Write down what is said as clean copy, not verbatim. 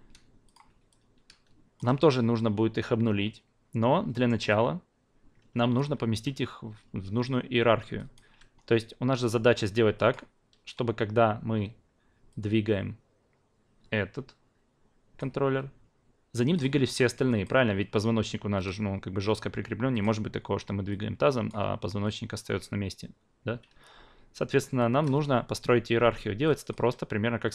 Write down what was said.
Нам тоже нужно будет их обнулить, но для начала нам нужно поместить их в нужную иерархию. То есть у нас же задача сделать так, чтобы когда мы двигаем этот контроллер, за ним двигались все остальные, правильно? Ведь позвоночник у нас же, ну, он как бы жестко прикреплен, не может быть такого, что мы двигаем тазом, а позвоночник остается на месте, да? Соответственно, нам нужно построить иерархию. Делать это просто примерно как